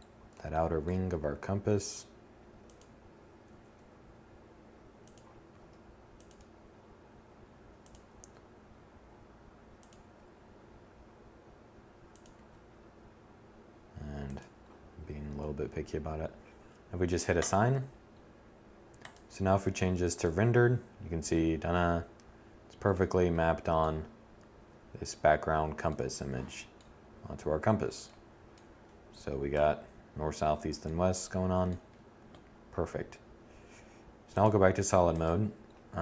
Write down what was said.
that outer ring of our compass. And being a little bit picky about it. If we just hit assign. So now if we change this to rendered, you can see, ta-da, it's perfectly mapped on this background compass image onto our compass. So we got north, south, east, and west going on. Perfect. So now I'll go back to solid mode.